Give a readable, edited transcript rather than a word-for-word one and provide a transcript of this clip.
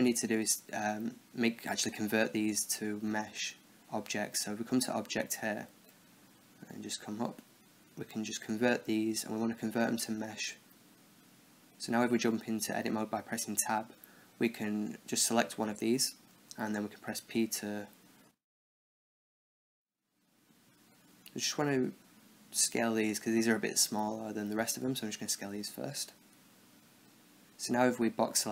we need to do is actually convert these to mesh objects. So if we come to object here and just come up, we can just convert these, and we want to convert them to mesh. So now if we jump into edit mode by pressing tab, we can just select one of these, and then we can press P to... I just want to scale these because these are a bit smaller than the rest of them, so I'm just going to scale these first. So now if we box select